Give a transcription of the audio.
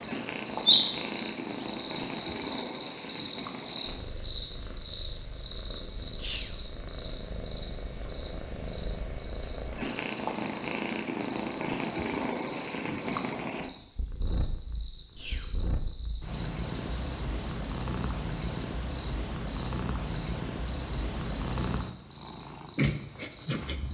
(no speech)